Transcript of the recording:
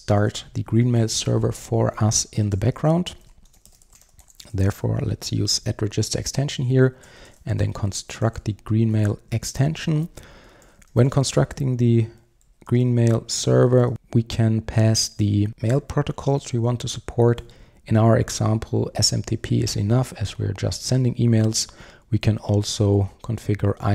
start the Greenmail server for us in the background. Therefore, let's use @register extension here and then construct the Greenmail extension. When constructing the Greenmail server, we can pass the mail protocols we want to support. In our example, SMTP is enough as we're just sending emails. We can also configure